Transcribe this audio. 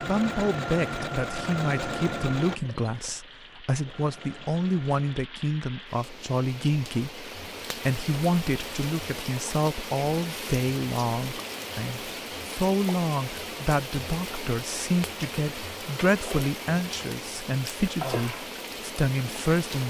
Gumball begged that he might keep the looking glass, as it was the only one in the kingdom of Jolly Ginky, and he wanted to look at himself all day long, and so long that the doctor seemed to get dreadfully anxious and fidgety, standing first in